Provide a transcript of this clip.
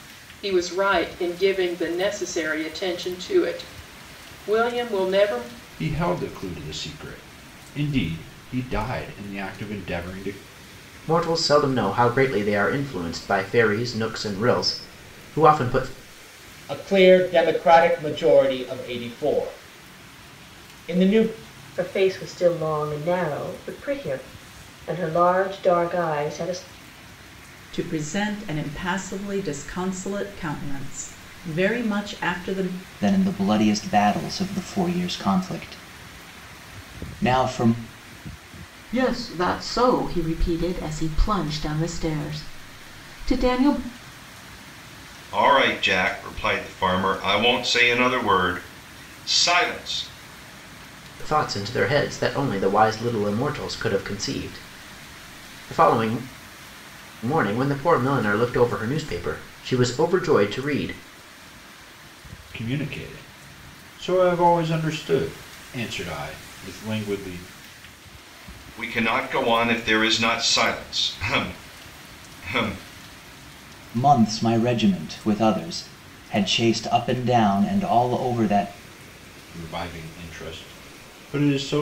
He was right in giving the necessary attention to it. William will never... He held the clue to the secret. Indeed, he died in the act of endeavoring to... Mortals seldom know how greatly they are influenced by fairies, knooks, and ryls, who often put... A clear democratic majority of 84. In the new... Her face was still long and narrow, but prettier, and her large dark eyes had a... to present an impassively disconsolate countenance, very much after the... than in the bloodiest battles of the 4 years' conflict. Now from... Yes, that's so, he repeated as he plunged down the stairs. To Daniel... All right, Jack, replied the farmer. I won't say another word. Silence! Thoughts into their heads that only the wise little immortals could have conceived. The following morning, when the poor milliner looked over her newspaper, she was overjoyed to read. Communicated. So I have always understood, answered I, with languidly. We cannot go on if there is not silence. Months my regiment, with others, had chased up and down and all over that reviving interest. But it is so